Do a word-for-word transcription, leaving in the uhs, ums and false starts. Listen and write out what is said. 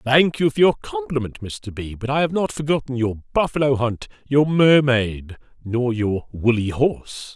"Thank you for your compliment, Mister B, but I have not forgotten your buffalo hunt, your mermaid, nor your woolly horse."